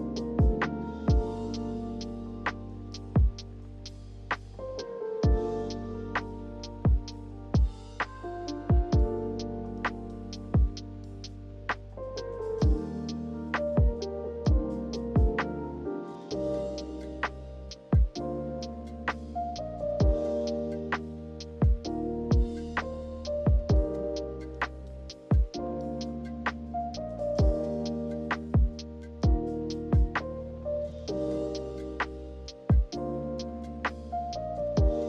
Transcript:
(no speech)